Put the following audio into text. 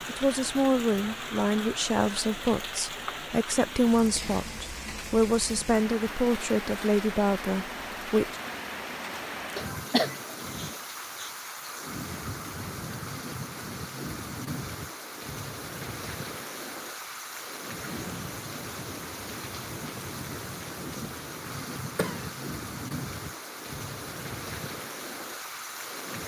It was a small room lined with shelves of books, except in one spot, where was suspended a portrait of Lady Barbara, which